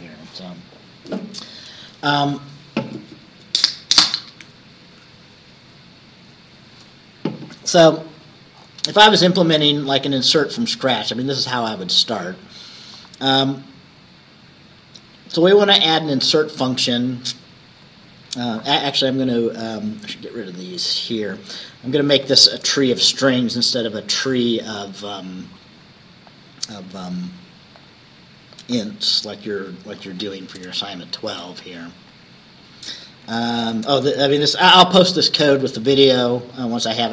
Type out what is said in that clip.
So if I was implementing like an insert from scratch, I mean, this is how I would start. So we want to add an insert function. Actually, I'm going to I should get rid of these here. I'm going to make this a tree of strings instead of a tree of ints like you're doing for your assignment 12 here. I mean, I'll post this code with the video once I have it.